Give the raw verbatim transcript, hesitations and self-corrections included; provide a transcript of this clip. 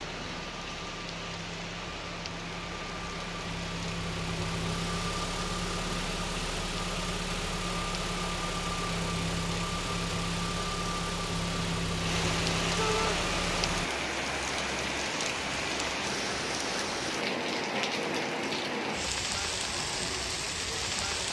(no speech)